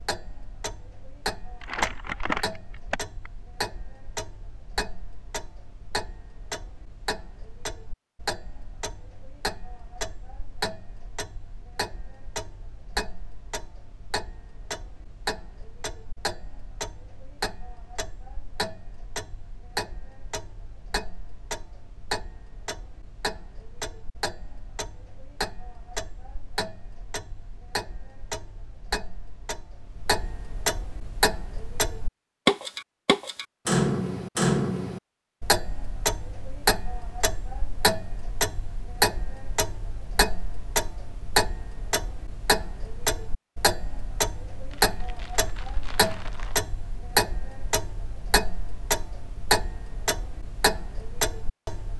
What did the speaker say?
(no speech)